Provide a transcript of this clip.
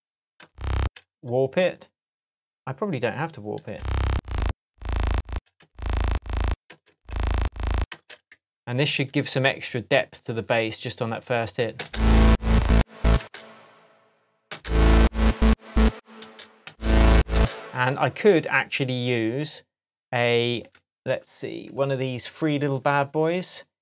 Warp it. I probably don't have to warp it. And this should give some extra depth to the bass just on that first hit. And I could actually use a, let's see, one of these free little bad boys.